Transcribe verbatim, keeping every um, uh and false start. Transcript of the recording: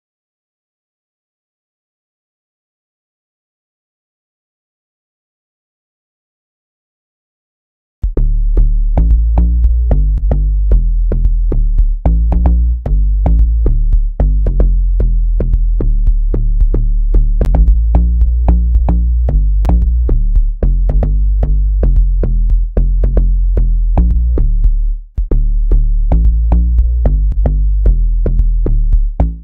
(no speech)